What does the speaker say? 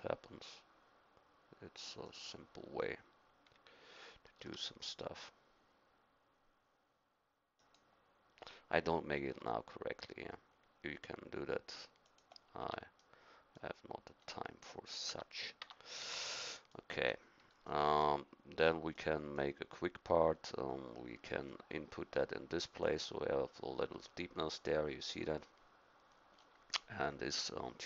happens. It's a simple way to do some stuff. I don't make it now correctly. Yeah. You can do that. I have not the time for such. Okay. Then we can make a quick part. We can input that in this place, so we have a little deepness there. You see that, and this